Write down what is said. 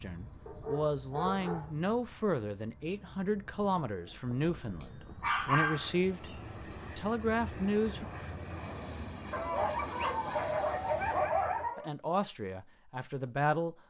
was lying no further than 800 kilometers from Newfoundland when it received telegraphed news and Austria after the Battle